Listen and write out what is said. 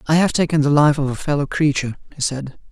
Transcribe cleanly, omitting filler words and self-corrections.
"I have taken the life of a fellow creature," he said.